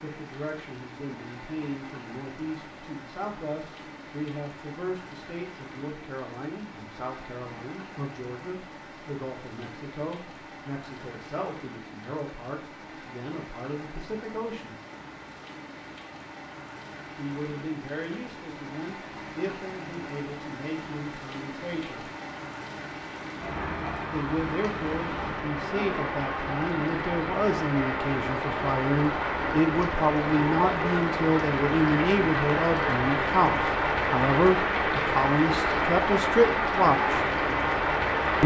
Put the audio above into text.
With the direction has been maintained from the northeast to the southwest, we have traversed the states of North Carolina and South Carolina, of Georgia, the Gulf of Mexico, Mexico itself in its narrow part, then a part of the Pacific Ocean. He would have been very useful to them if they had been able to make him nomenclature. They would therefore be safe at that time, and if there was any occasion for firing, it would probably not be until they were in the neighborhood of Granite House. However, the colonists kept a strict watch